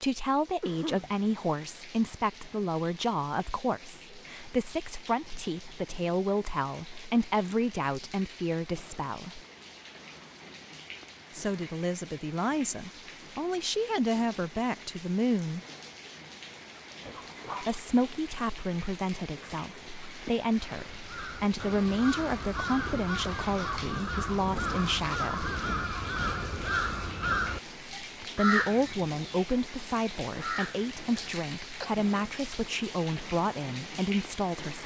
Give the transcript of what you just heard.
To tell the age of any horse, inspect the lower jaw, of course. The 6 front teeth the tail will tell, and every doubt and fear dispel. So did Elizabeth Eliza, only she had to have her back to the moon. A smoky taproom presented itself. They entered, and the remainder of their confidential colloquy was lost in shadow. Then the old woman opened the sideboard and ate and drank, had a mattress which she owned brought in, and installed herself.